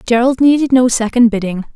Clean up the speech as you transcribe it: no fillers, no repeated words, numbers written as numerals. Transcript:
Gerald needed no second bidding.